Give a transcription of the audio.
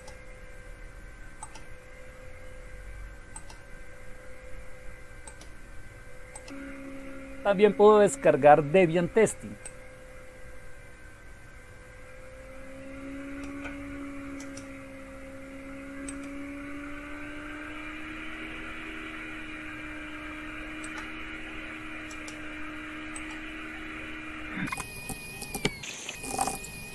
También puedo descargar Debian Testing.